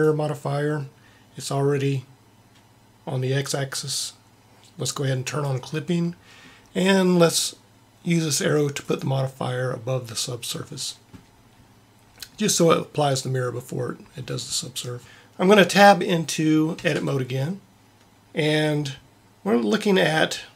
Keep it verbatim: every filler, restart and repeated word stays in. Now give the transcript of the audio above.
modifier. It's already on the x-axis. Let's go ahead and turn on clipping, and let's use this arrow to put the modifier above the subsurface, just so it applies the mirror before it does the subsurface. I'm going to tab into edit mode again, and we're looking at